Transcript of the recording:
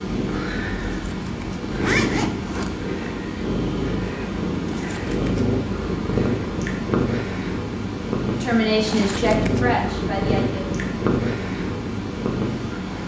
Determination is checked fresh by the IQ.